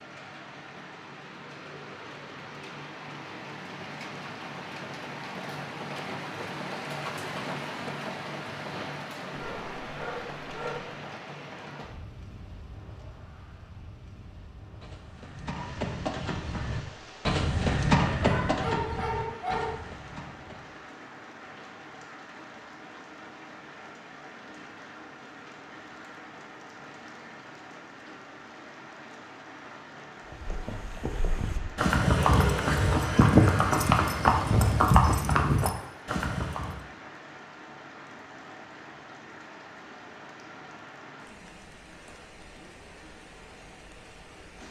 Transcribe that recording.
(no speech)